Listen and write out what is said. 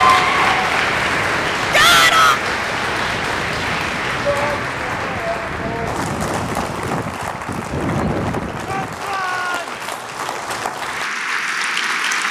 (no speech)